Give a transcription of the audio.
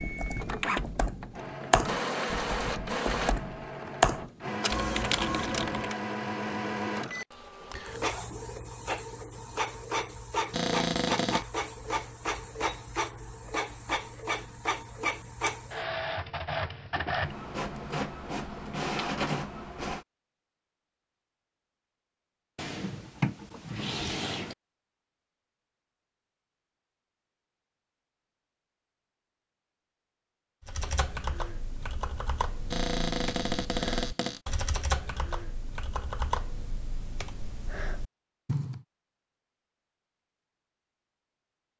(no speech)